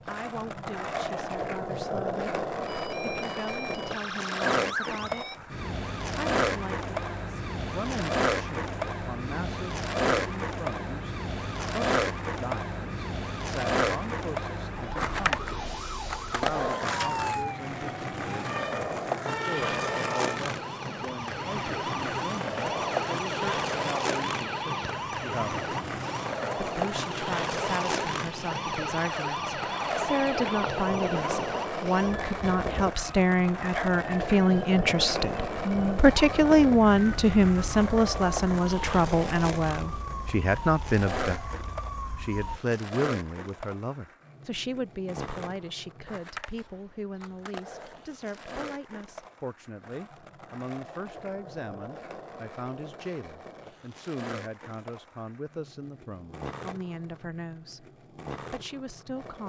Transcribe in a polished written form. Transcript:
I won't do it, she said rather slowly. If you're going to tell him lies about it, I don't like it. Women on massive wooden thrones, covered with diamonds, sat on closest to the council, surrounded by officers and dictators, But though she tried to satisfy herself with these arguments, Sarah did not find it easy. One could not help staring at her and feeling interested, particularly one to whom the simplest lesson was a trouble and a woe. She had not been abducted. She had fled willingly with her lover. So she would be as polite as she could to people who in the least deserved politeness. Fortunately, among the first I examined, I found his jailer, and soon we had Countess Khan with us in the throne room. On the end of her nose. But she was still calm.